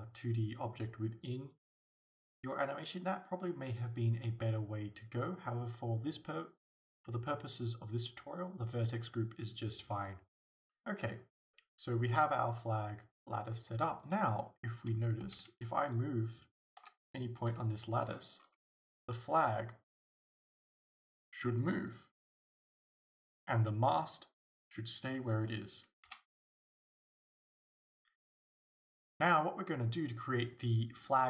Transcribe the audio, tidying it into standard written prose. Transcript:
2D object within your animation, that probably may have been a better way to go. However, for the purposes of this tutorial, the vertex group is just fine. Okay, so we have our flag lattice set up. Now, if we notice, if I move any point on this lattice, the flag should move and the mast should stay where it is. Now, what we're going to do to create the flag